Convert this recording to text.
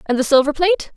And the silver plate?